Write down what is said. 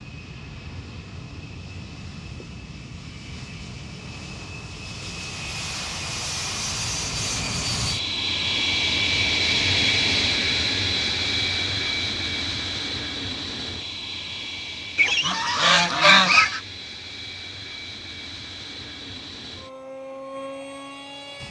(no speech)